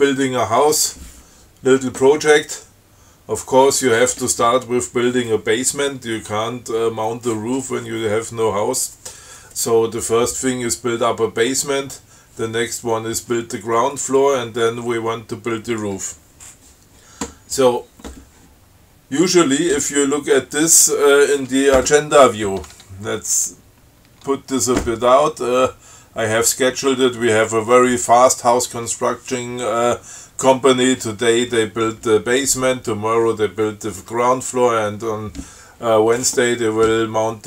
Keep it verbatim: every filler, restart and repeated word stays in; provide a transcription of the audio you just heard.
building a house, little project. Of course you have to start with building a basement. You can't uh, mount the roof when you have no house. So the first thing is build up a basement. The next one is build the ground floor, and then we want to build the roof. So usually if you look at this uh, in the agenda view, let's put this a bit out. Uh, I have scheduled it. We have a very fast house construction uh, company. Today they built the basement, tomorrow they build the ground floor, and on uh, Wednesday they will mount